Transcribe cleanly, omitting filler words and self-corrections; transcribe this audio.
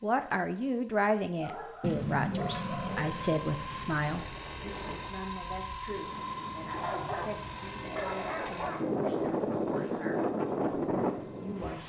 "What are you driving at, Will Rogers?" I said with a smile. It was nonetheless true, and I suspect you may have my heart. You are